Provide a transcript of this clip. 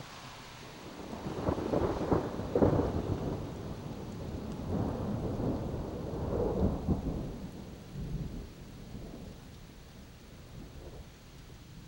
(no speech)